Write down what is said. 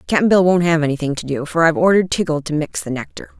Captain Bill won't have anything to do, for I've ordered Tiggle to mix the nectar.